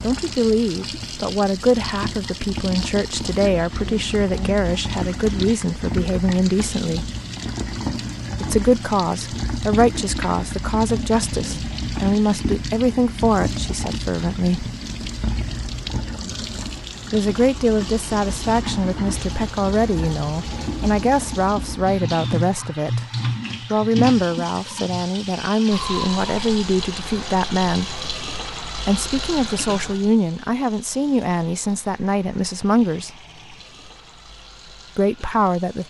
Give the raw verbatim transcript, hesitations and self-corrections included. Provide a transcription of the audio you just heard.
Don't be believed, but what a good half of the people in church today are pretty sure that Garish had a good reason for behaving indecently. It's a good cause, a righteous cause, the cause of justice, and we must do everything for it, she said fervently. There's a great deal of dissatisfaction with Mister Peck already, you know, and I guess Ralph's right about the rest of it. Well, remember, Ralph, said Annie, that I'm with you in whatever you do to defeat that man. And speaking of the social union, I haven't seen you, Annie, since that night at Missus Munger's. Great power that the